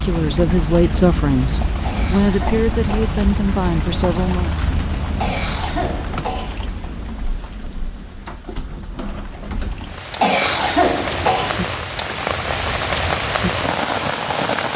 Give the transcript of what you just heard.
particulars of his late sufferings, when it appeared that he had been confined for several months.